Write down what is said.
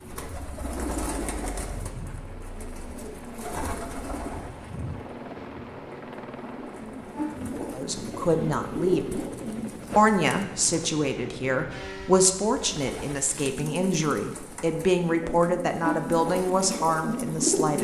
Could not leave. California, situated here, was fortunate in escaping injury, it being reported that not a building was harmed in the slightest.